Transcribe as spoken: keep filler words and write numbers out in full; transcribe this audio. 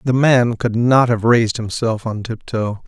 The man could not have raised himself on tiptoe.